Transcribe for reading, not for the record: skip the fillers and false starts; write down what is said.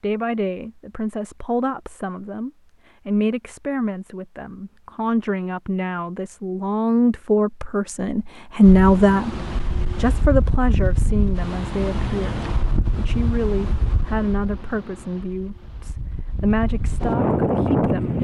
Day by day, the princess pulled up some of them and made experiments with them, conjuring up now this longed-for person, and now that, just for the pleasure of seeing them as they appeared. But she really had another purpose in view. The magic stuff could keep them